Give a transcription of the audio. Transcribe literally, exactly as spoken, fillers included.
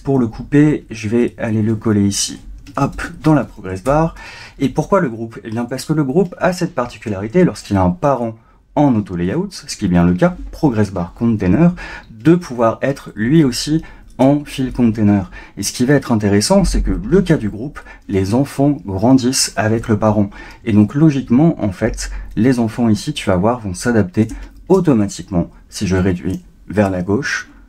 Pour le couper, je vais aller le coller ici, hop, dans la progress bar. Et pourquoi le groupe? Eh bien parce que le groupe a cette particularité lorsqu'il a un parent en auto layout, ce qui est bien le cas, progress bar container, de pouvoir être lui aussi en file container. Et ce qui va être intéressant, c'est que le cas du groupe, les enfants grandissent avec le parent. Et donc logiquement, en fait, les enfants ici, tu vas voir, vont s'adapter automatiquement si je réduis vers la gauche